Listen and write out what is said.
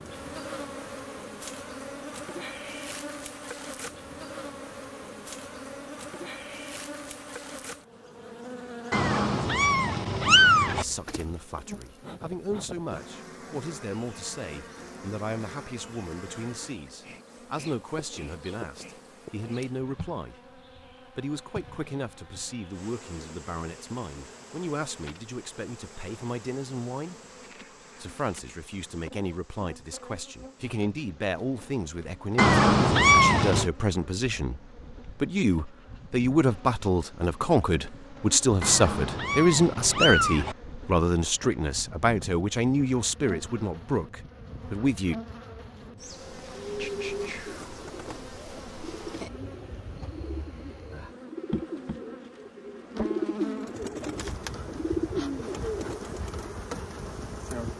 Sucked in the flattery. Having earned so much, what is there more to say than that I am the happiest woman between the seas? As no question had been asked, he had made no reply. But he was quite quick enough to perceive the workings of the baronet's mind. When you asked me, did you expect me to pay for my dinners and wine? Sir Francis refused to make any reply to this question. She can indeed bear all things with equanimity, as she does her present position. But you, though you would have battled and have conquered, would still have suffered. There is an asperity, rather than strictness, about her which I knew your spirits would not brook. But with you...